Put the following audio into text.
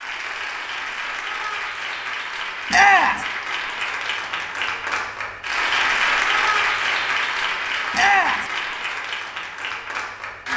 Yeah! Yeah!